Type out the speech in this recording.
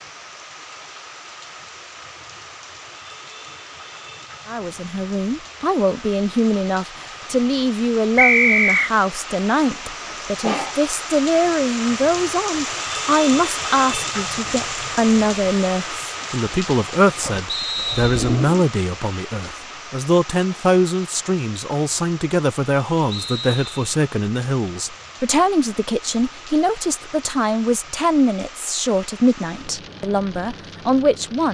I was in her room. I won't be inhuman enough to leave you alone in the house tonight. But if this delirium goes on, I must ask you to get another nurse. And the people of Earth said, there is a melody upon the earth, as though 10,000 streams all sang together for their homes that they had forsaken in the hills. Returning to the kitchen, he noticed that the time was 10 minutes short of midnight. The lumber, on which one